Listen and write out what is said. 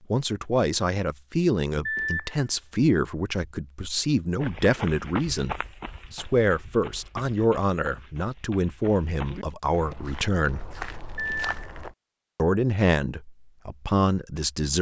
Once or twice I had a feeling of intense fear for which I could perceive no definite reason. Swear first, on your honor, not to inform him of our return. Sword in hand, upon this deserted